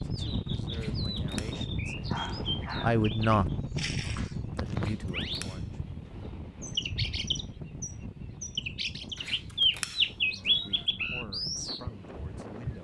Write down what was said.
to preserve my narration. I would not let a mutilate orange. Horror and sprung towards the window.